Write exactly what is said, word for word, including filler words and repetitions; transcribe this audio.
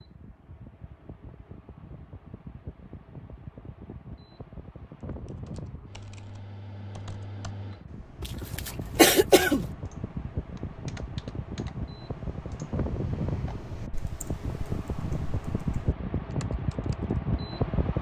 (no speech)